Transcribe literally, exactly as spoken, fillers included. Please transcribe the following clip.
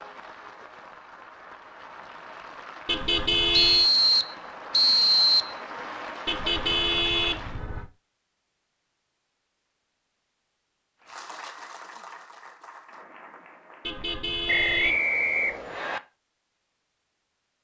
(no speech)